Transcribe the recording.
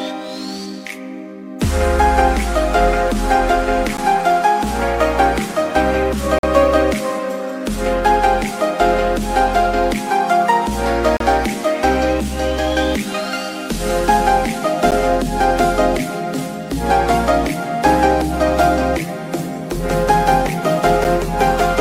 (no speech)